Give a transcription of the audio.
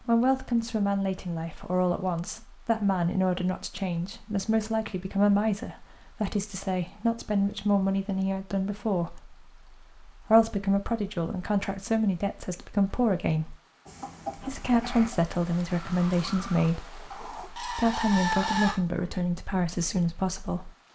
When wealth comes to a man late in life, or all at once, that man, in order not to change, must most likely become a miser, that is to say, not spend much more money than he had done before, or else become a prodigal and contract so many debts as to become poor again. His accounts once settled and his recommendations made, D'Artagnan thought of nothing but returning to Paris as soon as possible.